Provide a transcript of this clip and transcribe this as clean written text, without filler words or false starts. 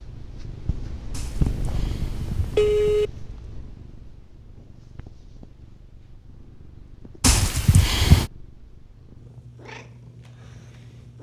(no speech)